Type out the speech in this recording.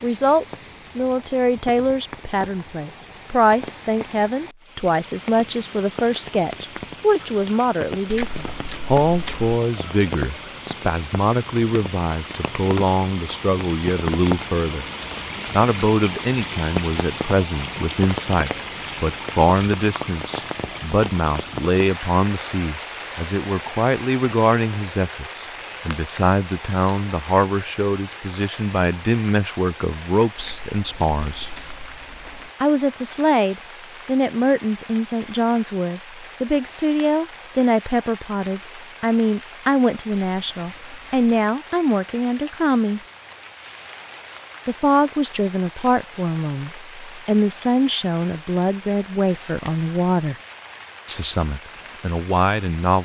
Result: military tailor's pattern plate. Price, thank heaven, twice as much as for the first sketch, which was moderately decent. All Troy's vigor spasmodically revived to prolong the struggle yet a little further. Not a boat of any kind was at present within sight, but far in the distance Budmouth lay upon the sea, as it were quietly regarding his efforts, and beside the town the harbor showed its position by a dim meshwork of ropes and spars. I was at the Slade, then at Merton's in St. John's Wood, the big studio, then I I went to the National, and now I'm working under Kami. The fog was driven apart for a moment, and the sun shone a blood-red wafer on the water. The summit, and a wide and novel